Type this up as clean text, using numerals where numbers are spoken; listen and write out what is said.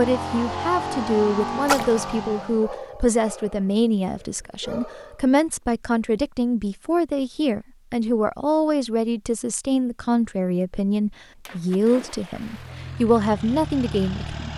But if you have to do with one of those people who, possessed with a mania of discussion, commence by contradicting before they hear, and who are always ready to sustain the contrary opinion, yield to him. You will have nothing to gain with him.